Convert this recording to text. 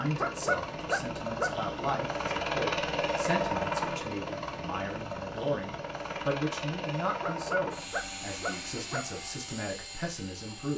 finds itself with sentiments about life, sentiments which may be admiring and adoring, but which need not be so, as the existence of systematic pessimism proves.